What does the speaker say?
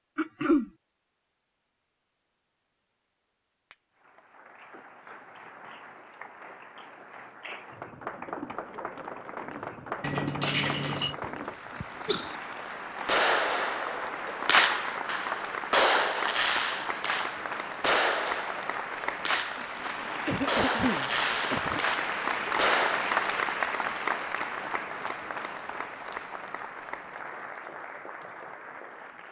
(no speech)